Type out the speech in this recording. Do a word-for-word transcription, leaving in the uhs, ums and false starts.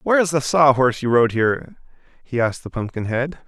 "Where is the sawhorse you rode here?" he asked the Pumpkinhead.